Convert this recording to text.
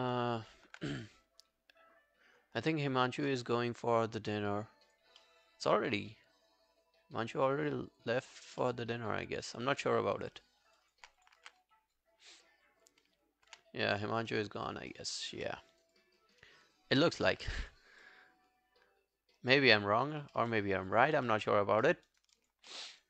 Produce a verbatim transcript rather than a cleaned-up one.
Uh, I think Himanshu is going for the dinner. It's already. Himanshu already left for the dinner, I guess. I'm not sure about it. Yeah, Himanshu is gone, I guess. Yeah. It looks like. Maybe I'm wrong, or maybe I'm right. I'm not sure about it.